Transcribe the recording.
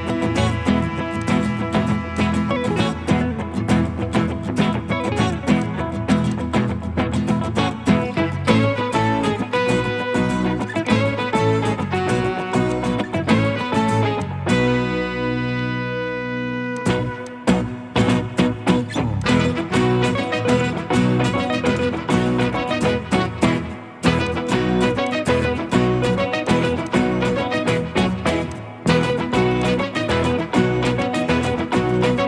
(no speech)